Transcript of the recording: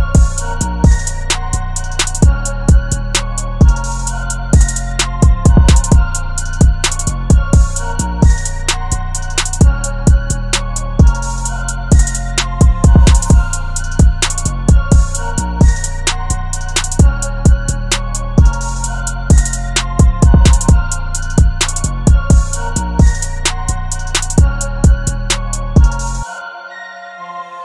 (no speech)